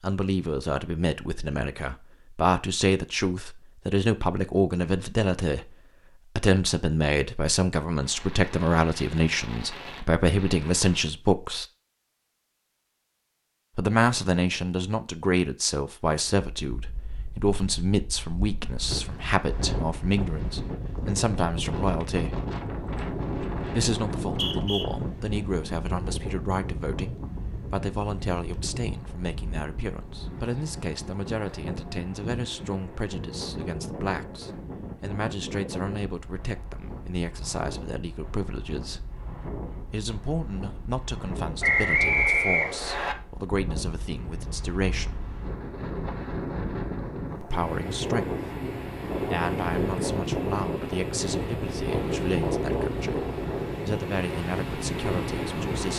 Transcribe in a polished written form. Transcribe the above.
unbelievers are to be met with in America, but to say the truth, there is no public organ of infidelity. Attempts have been made by some governments to protect the morality of nations by prohibiting licentious books. But the mass of the nation does not degrade itself by servitude. It often submits from weakness, from habit, or from ignorance, and sometimes from loyalty. This is not the fault of the law. The Negroes have an undisputed right to voting, but they voluntarily abstain from making their appearance. But in this case, the majority entertains a very strong prejudice against the blacks, and the magistrates are unable to protect them in the exercise of their legal privileges. It is important not to confound stability with force, or the greatness of a thing with its duration. Power is strength, and I am not so much alarmed at the excess of liberty which reigns in that country, as at the very inadequate securities which exist